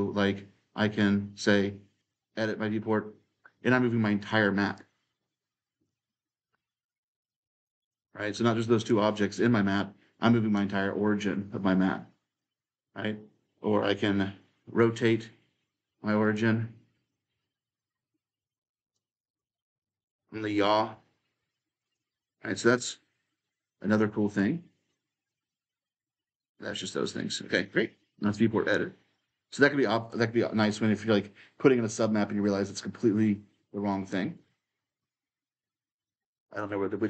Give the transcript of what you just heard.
like I can say, edit my viewport, and I'm moving my entire map. Right? So not just those two objects in my map, I'm moving my entire origin of my map. Right? Or I can rotate my origin on the yaw. All right, so that's another cool thing. That's just those things. Okay, great. That's viewport edit. So that could be a nice one if you're like putting in a submap and you realize it's completely the wrong thing. I don't know where the